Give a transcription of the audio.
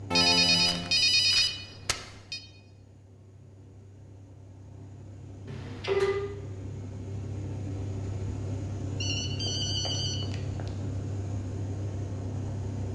(no speech)